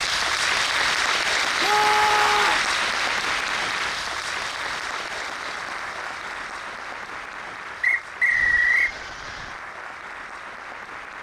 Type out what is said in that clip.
(no speech)